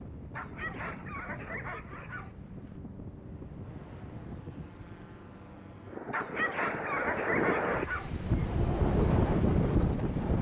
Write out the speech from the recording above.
(no speech)